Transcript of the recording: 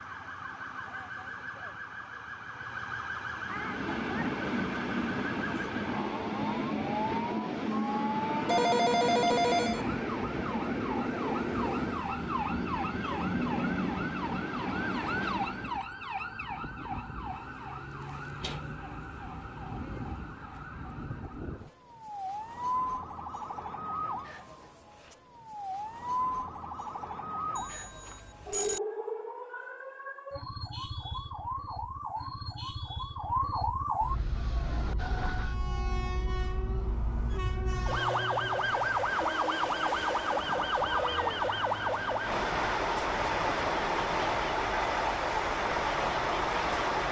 (no speech)